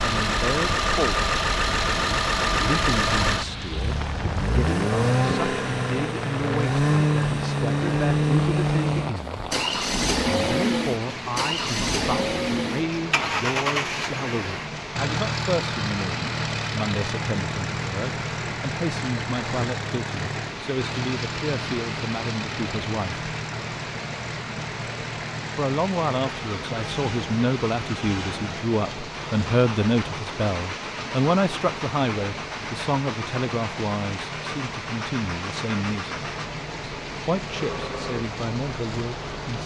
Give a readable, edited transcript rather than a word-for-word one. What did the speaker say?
and then bear it forward. Leaping from his stool, getting up, sucked big in the waist, he staggered back into the tent again. And for I am about to raise your salary. I was up first in the morning, Monday, September 23rd, and hastened my toilette guiltily, so as to leave a clear field for Madame the Keeper's wife. For a long while afterwards I saw his noble attitude as he drew up, and heard the note of his bell, and when I struck the highway, the song of the telegraph wires seemed to continue the same music. White ships sailed by Montpellier